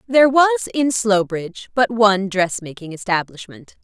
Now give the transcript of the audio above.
There was in Slowbridge but one dressmaking establishment.